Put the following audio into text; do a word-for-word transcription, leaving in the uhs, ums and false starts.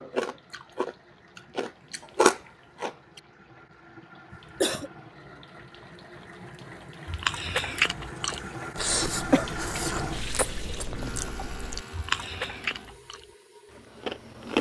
(no speech)